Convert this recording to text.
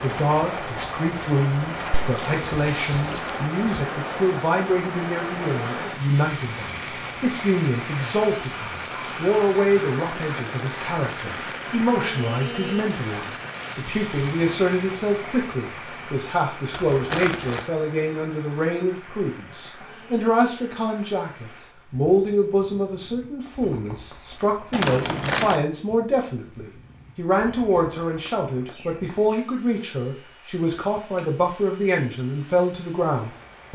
The dark, discreet room, the isolation, the music that still vibrated in their ears, united them. This union exalted him, wore away the rough edges of his character, emotionalized his mental life. The pupil reasserted itself quickly. This half-disclosed nature fell again under the reign of prudence, and her astrakhan jacket, moulding a bosom of a certain fullness, struck the note of defiance more definitely. He ran towards her and shouted, but before he could reach her, she was caught by the buffer of the engine and fell to the ground.